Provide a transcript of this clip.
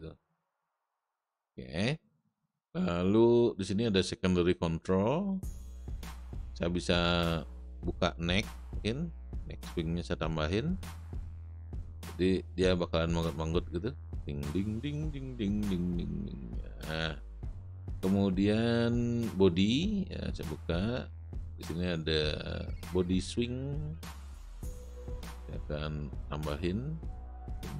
Oke. Lalu di sini ada secondary control. Saya bisa buka neck swingnya saya tambahin. Jadi dia bakalan manggut-manggut gitu. Ding ding ding ding ding ding ding. Nah, kemudian body ya saya buka. Di sini ada body swing. Saya akan tambahin